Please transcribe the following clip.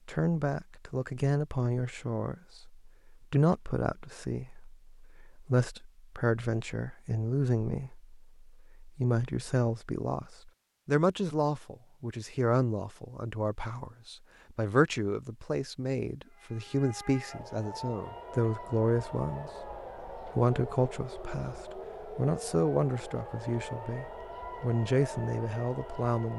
Turn back to look again upon your shores. Do not put out to sea, lest peradventure in losing me ye might yourselves be lost. There much is lawful, which is here unlawful unto our powers, by virtue of the place made for the human species as its own. Those glorious ones who unto Colchos passed were not so wonderstruck as you shall be, when Jason they beheld the ploughman